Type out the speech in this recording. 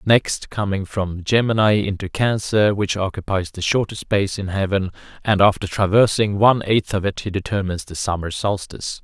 Next, coming from Gemini into Cancer, which occupies the shortest space in heaven, and after traversing 1/8 of it, he determines the summer solstice.